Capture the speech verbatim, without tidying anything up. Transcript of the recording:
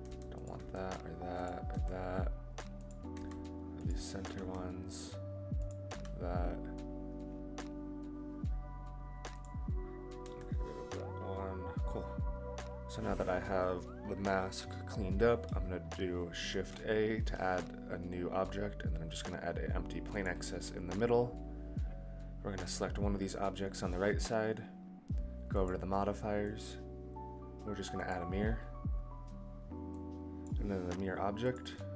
Don't want that or that or that. Or these center ones. That. Get rid of that one. Cool. So now that I have the mask cleaned up, I'm going to do Shift A to add a new object, and then I'm just going to add an empty plane axis in the middle. We're going to select one of these objects on the right side, go over to the modifiers. We're just going to add a mirror, and then the mirror object.